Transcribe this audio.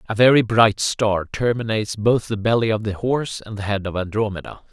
A very bright star terminates both the belly of the horse and the head of Andromeda.